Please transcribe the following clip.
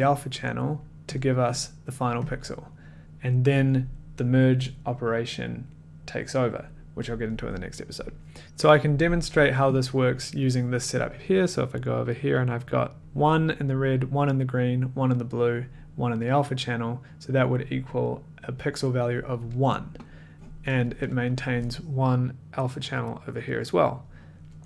the alpha channel to give us the final pixel, and then the merge operation takes over, which I'll get into in the next episode. So I can demonstrate how this works using this setup here. So if I go over here and I've got 1 in the red, 1 in the green, 1 in the blue, 1 in the alpha channel, so that would equal a pixel value of 1. And it maintains 1 alpha channel over here as well.